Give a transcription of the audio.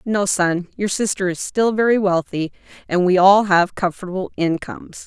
No, son, your sister is still very wealthy, and we all have comfortable incomes.